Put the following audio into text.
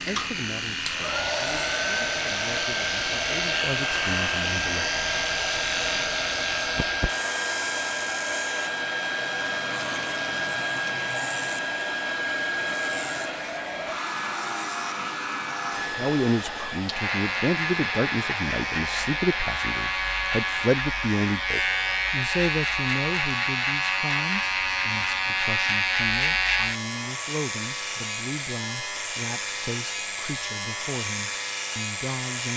As for the modern perspective, let us take a more vivid look at 85 extremes in one direction. Kelly and his crew, taking advantage of the darkness of night and the sleep of the passengers, had fled with the only boat. You say that you know who did these crimes? Asked the Prussian colonel, eyeing with loathing the blue-glassed, rat-faced creature before him. And dogs